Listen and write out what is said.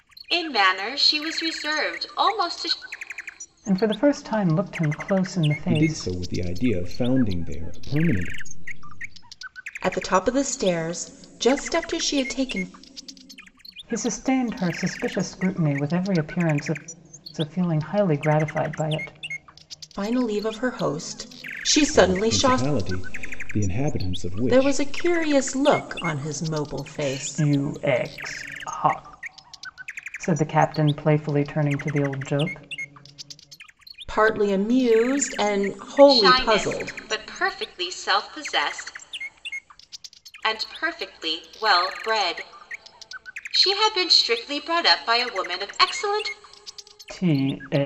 In manner she was reserved, almost to... And for the first time looked him close in the face. He did so with the idea of founding there permanently. At the top of the stairs, just after she had taken... He sustained her suspicious scrutiny with every appearance of feeling highly gratified by it. Final leave of her host, she suddenly shot... the inhabitants of which... There was a curious look on his mobile face. "You ex-hawk," said the captain, playfully turning to the old joke. Partly amused and wholly puzzled. But perfectly self-possessed and perfectly well-bred. She had been strictly brought up by a woman of excellent...